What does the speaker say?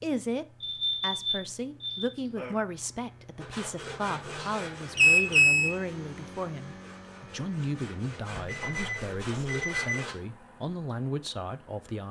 Is it? Asked Percy, looking with more respect at the piece of cloth Polly was waving alluringly before him. John Newbegin died and was buried in the little cemetery on the landward side of the island.